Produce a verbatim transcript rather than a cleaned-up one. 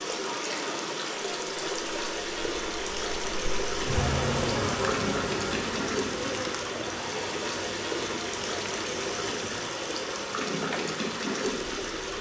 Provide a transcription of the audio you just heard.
(no speech)